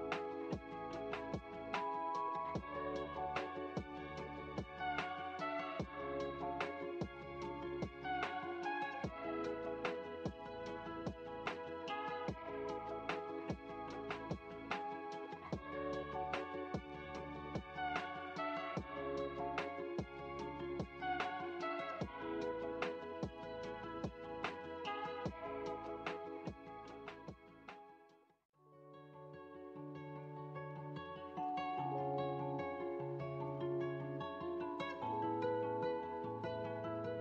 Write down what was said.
(no speech)